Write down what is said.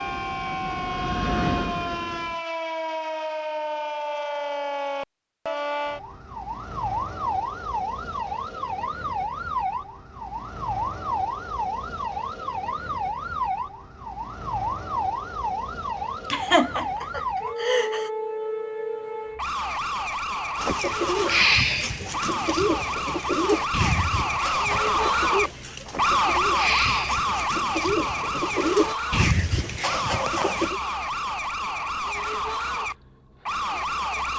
(no speech)